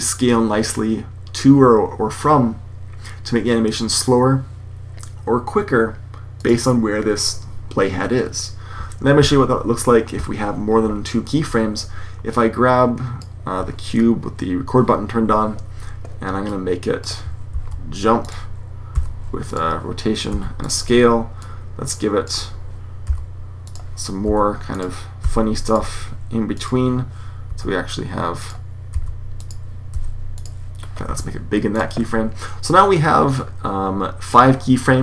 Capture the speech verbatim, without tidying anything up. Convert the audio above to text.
scale nicely to or, or from to make the animation slower or quicker based on where this playhead is. And then I'm going to show you what that looks like if we have more than two keyframes. If I grab uh, the cube with the record button turned on, and I'm going to make it jump with a rotation and a scale. Let's give it some more kind of funny stuff in between. So we actually have, okay, let's make it big in that keyframe. So now we have um, five keyframes.